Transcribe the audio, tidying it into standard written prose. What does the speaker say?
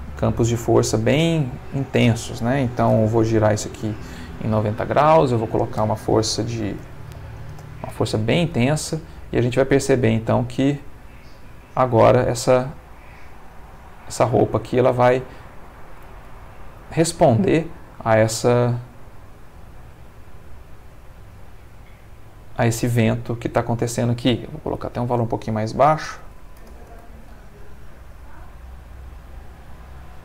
campos de força bem intensos, né? Então eu vou girar isso aqui em 90 graus, eu vou colocar uma força bem intensa, e a gente vai perceber então que agora essa roupa aqui ela vai responder a esse vento que está acontecendo aqui. Eu vou colocar até um valor um pouquinho mais baixo.